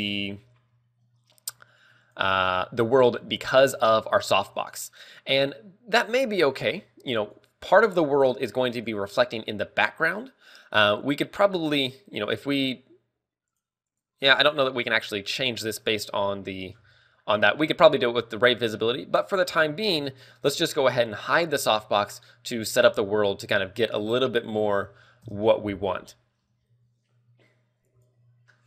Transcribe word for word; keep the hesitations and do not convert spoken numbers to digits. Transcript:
the uh, the world because of our softbox. And that may be okay. You know, part of the world is going to be reflecting in the background. Uh, we could probably, you know, if we, yeah, I don't know that we can actually change this based on the, on that. We could probably do it with the right visibility, but for the time being, let's just go ahead and hide the softbox to set up the world to kind of get a little bit more what we want.